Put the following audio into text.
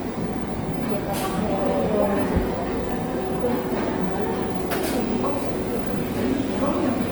(no speech)